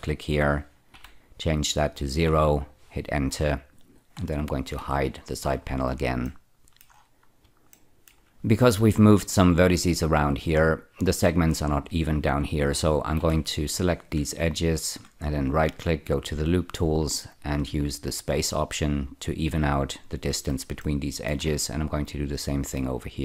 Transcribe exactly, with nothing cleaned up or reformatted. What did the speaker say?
click here, change that to zero, hit enter, and then I'm going to hide the side panel again. Because we've moved some vertices around here, the segments are not even down here, so I'm going to select these edges and then right click, go to the loop tools and use the space option to even out the distance between these edges, and I'm going to do the same thing over here.